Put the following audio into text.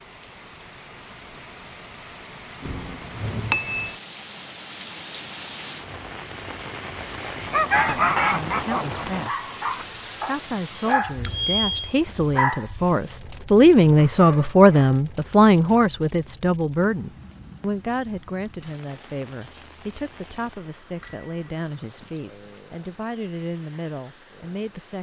That was fast. Kassai's soldiers dashed hastily into the forest, believing they saw before them the flying horse with its double burden. When God had granted him that favor, he took the top of a stick that lay down at his feet, and divided it in the middle, and made the second